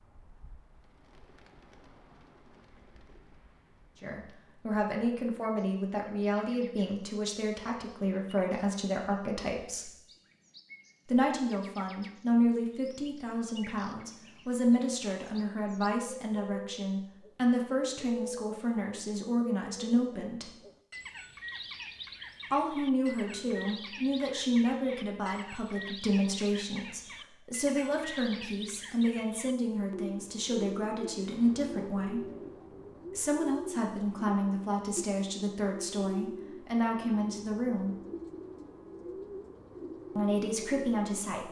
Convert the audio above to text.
Sure, nor have any conformity with that reality of being to which they are tactically referred as to their archetypes. The Nightingale Fund, now nearly £50,000, was administered under her advice and direction, and the first training school for nurses organized and opened. All who knew her, too, knew that she never could abide public demonstrations, so they left her in peace and began sending her things to show their gratitude in a different way. Someone else had been climbing the flight of stairs to the 3rd story, and now came into the room. "Ladies creeping out of sight.